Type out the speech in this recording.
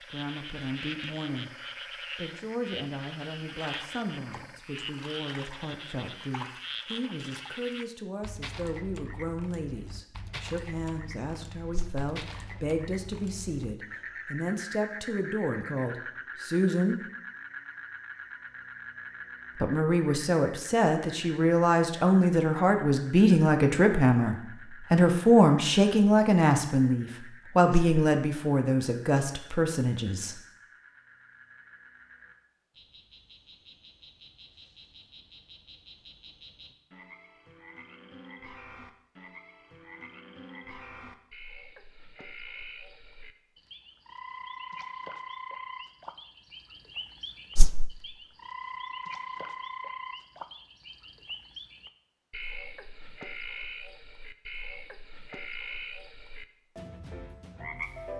Grandma put on deep mourning, but Georgia and I had only black sunbonnets, which we wore with heartfelt grief. He was as courteous to us as though we were grown ladies. Shook hands, asked how we felt, begged us to be seated, and then stepped to a door and called, "Susan." But Marie was so upset that she realized only that her heart was beating like a trip hammer, and her form shaking like an aspen leaf, while being led before those august personages.